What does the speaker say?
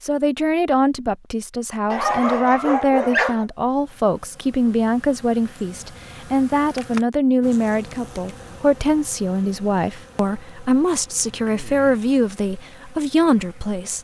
So they journeyed on to Baptista's house, and arriving there they found all folks keeping Bianca's wedding feast, and that of another newly married couple, Hortensio and his wife. "Or I must secure a fairer view of yonder place,"